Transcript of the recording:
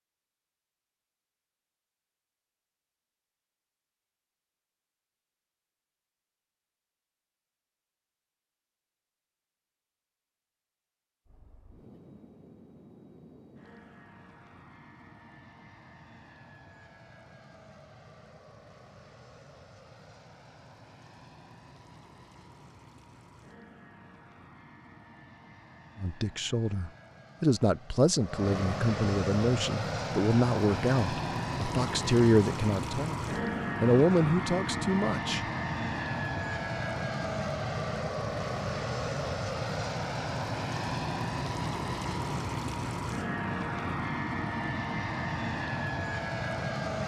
On Dick's shoulder. It is not pleasant to live in the company of a notion that will not work out, a fox terrier that cannot talk, and a woman who talks too much.